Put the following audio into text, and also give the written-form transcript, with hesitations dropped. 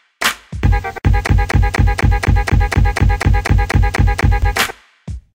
(no speech)